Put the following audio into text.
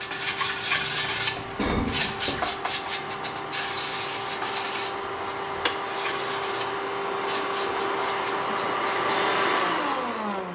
(no speech)